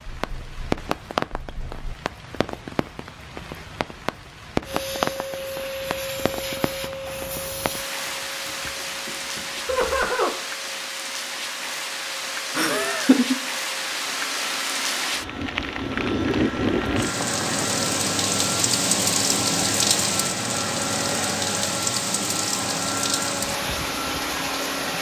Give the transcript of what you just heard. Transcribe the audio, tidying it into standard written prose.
(no speech)